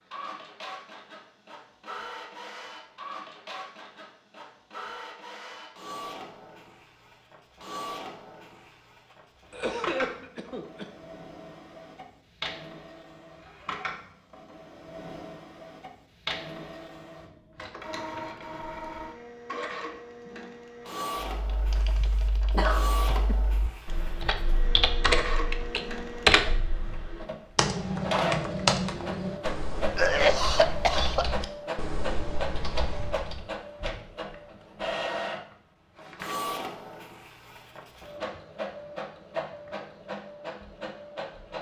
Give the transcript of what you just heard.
(no speech)